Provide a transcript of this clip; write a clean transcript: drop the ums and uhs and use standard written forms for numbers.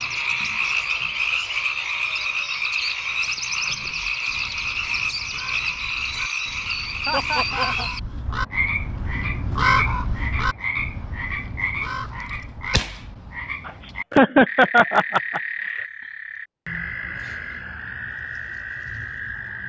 (no speech)